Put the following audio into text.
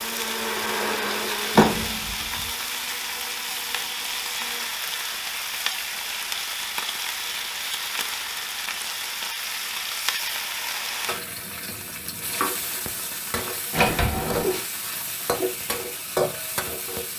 (no speech)